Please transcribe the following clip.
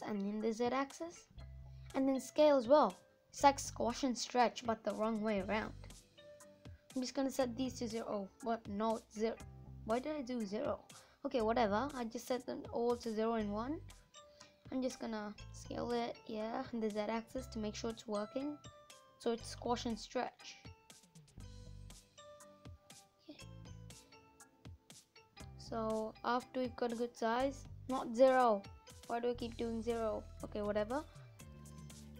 and then the z-axis, and then scale as well. It's like squash and stretch, but the wrong way around. I'm just gonna set these to 0. What? No, 0. Why did I do 0? Okay, whatever. I just set them all to 0 and 1. I'm just gonna scale it, yeah, on the z-axis to make sure it's working. So it's squash and stretch. Okay. So after we've got a good size, not 0. Why do I keep doing 0? Okay, whatever.